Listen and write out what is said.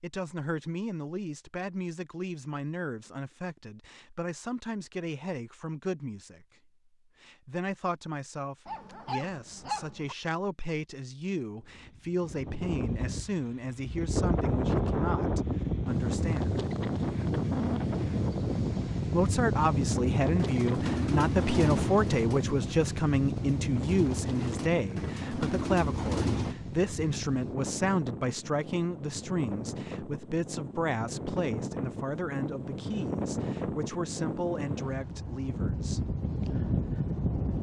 It doesn't hurt me in the least. Bad music leaves my nerves unaffected, but I sometimes get a headache from good music. Then I thought to myself, yes, such a shallow pate as you feels a pain as soon as he hears something which he cannot understand. Mozart obviously had in view not the pianoforte, which was just coming into use in his day, but the clavichord. This instrument was sounded by striking the strings with bits of brass placed in the farther end of the keys, which were simple and direct levers.